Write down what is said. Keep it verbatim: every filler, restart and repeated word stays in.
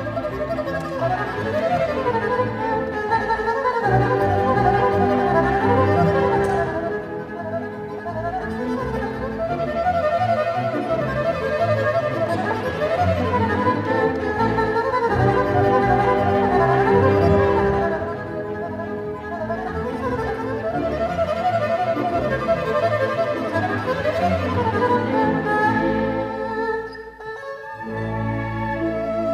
(no speech)